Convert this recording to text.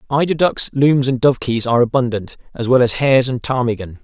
Eider ducks, looms and dovekies are abundant, as well as hares and ptarmigan.